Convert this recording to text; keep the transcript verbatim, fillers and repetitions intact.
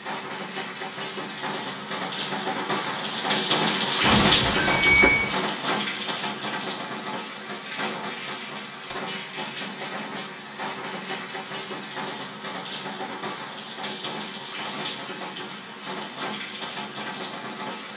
(no speech)